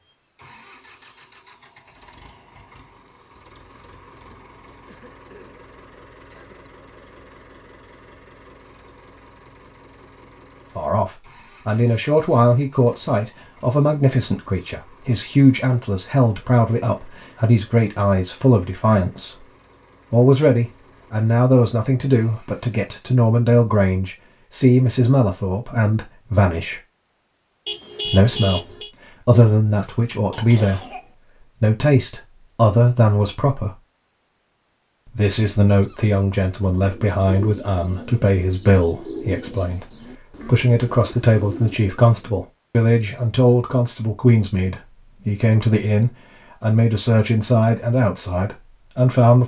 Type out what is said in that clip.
Far off, and in a short while he caught sight of a magnificent creature, his huge antlers held proudly up, and his great eyes full of defiance. All was ready, and now there was nothing to do but to get to Normandale Grange, see Mrs. Mallathorpe, and vanish. No smell, other than that which ought to be there. No taste, other than was proper. "This is the note the young gentleman left behind with Anne to pay his bill," he explained, pushing it across the table to the chief constable. "Village, and told Constable Queensmead. He came to the inn and made a search inside and outside, and found the